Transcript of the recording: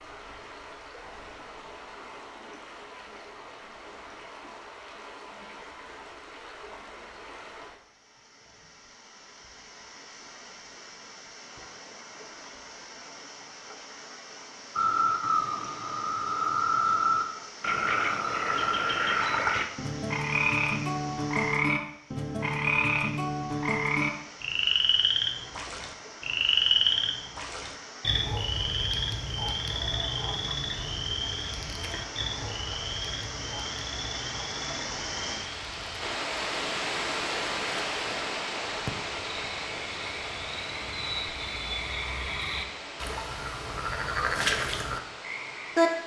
Good.